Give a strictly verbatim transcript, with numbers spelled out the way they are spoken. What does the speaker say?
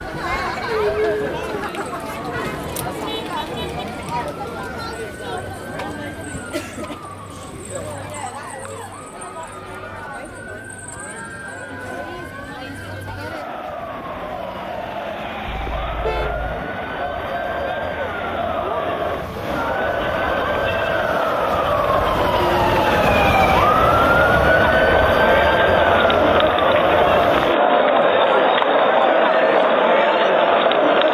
(no speech)